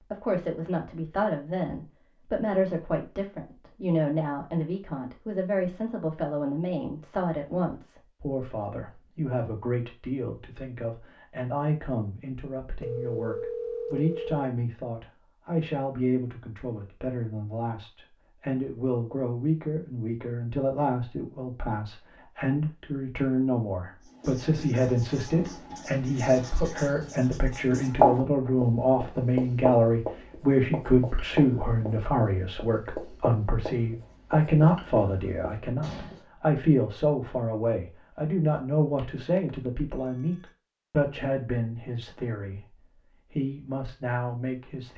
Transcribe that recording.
Of course it was not to be thought of then, but matters are quite different, you know, now, and the Vicomte, who is a very sensible fellow in the main, saw it at once." "Poor father! You have a great deal to think of, and I come interrupting your work." But each time he thought, "I shall be able to control it better than the last, and it will grow weaker and weaker until at last it will pass and to return no more." But Cissy had insisted, and he had put her and the picture into a little room off the main gallery where she could pursue her nefarious work unperceived. "I cannot, father dear, I cannot. I feel so far away. I do not know what to say to the people I meet." Such had been his theory. He must now make his